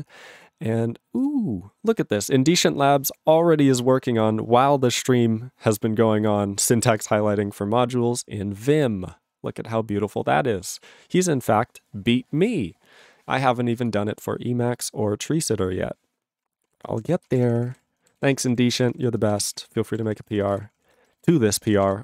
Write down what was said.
And ooh, look at this. Indecent Labs already is working on, while the stream has been going on, syntax highlighting for modules in Vim. Look at how beautiful that is. He's in fact beat me. I haven't even done it for Emacs or Treesitter yet. I'll get there. Thanks, Indecent. You're the best. Feel free to make a PR to this PR